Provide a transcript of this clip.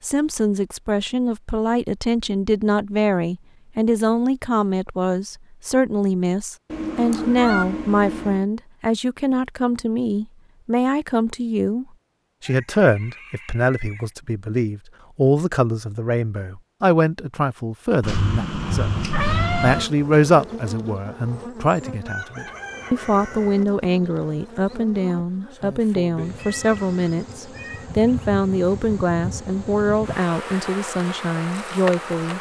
Simpson's expression of polite attention did not vary, and his only comment was, "Certainly, miss. And now, my friend, as you cannot come to me, may I come to you?" She had turned, if Penelope was to be believed, all the colours of the rainbow. I went a trifle further than that, sir. I actually rose up, as it were, and tried to get out of it. He fought the window angrily, up and down, for several minutes, then found the open glass and whirled out into the sunshine, joyfully,